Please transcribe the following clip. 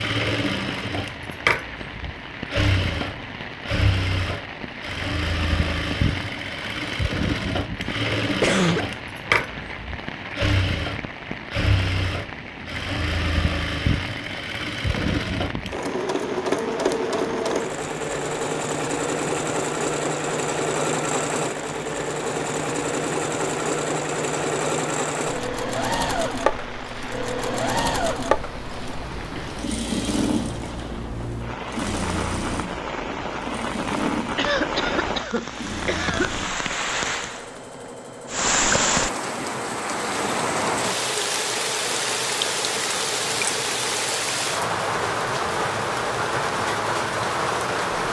(no speech)